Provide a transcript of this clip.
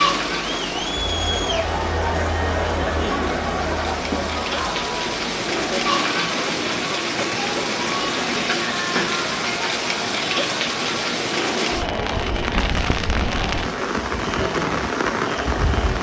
(no speech)